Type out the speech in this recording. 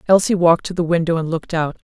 Elsie walked to the window and looked out.